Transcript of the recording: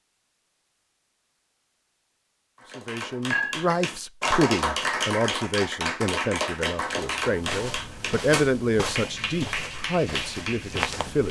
Observation. Rife's pretty. An observation inoffensive enough to a stranger, but evidently of such deep private significance to Phyllis